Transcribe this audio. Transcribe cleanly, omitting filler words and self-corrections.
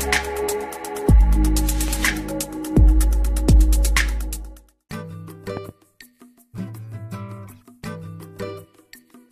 (no speech)